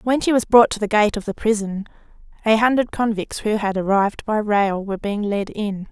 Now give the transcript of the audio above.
When she was brought to the gate of the prison, 100 convicts who had arrived by rail were being led in.